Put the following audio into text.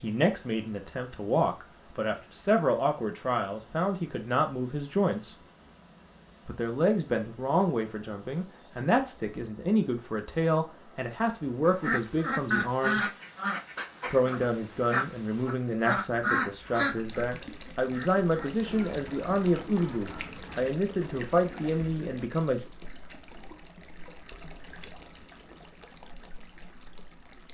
He next made an attempt to walk, but after several awkward trials found he could not move his joints. But their legs bend the wrong way for jumping, and that stick isn't any good for a tail, and it has to be worked with those big clumsy arms, throwing down his gun and removing the knapsack that was strapped to his back. I resigned my position as the army of Urubu. I enlisted to fight the enemy and become a